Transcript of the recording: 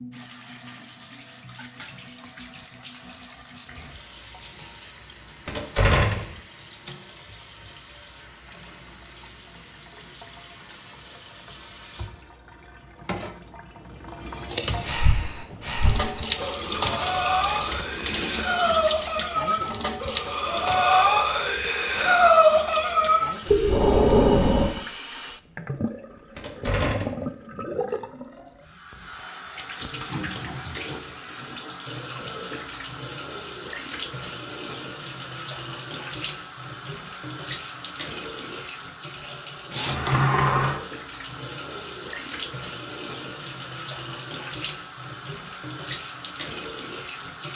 (no speech)